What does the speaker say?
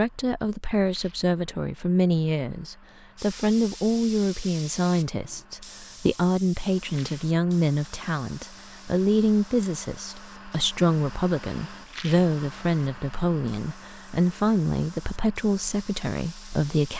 Director of the Paris Observatory for many years, the friend of all European scientists, the ardent patron of young men of talent, a leading physicist, a strong Republican, though the friend of Napoleon, and finally the perpetual secretary of the Academy.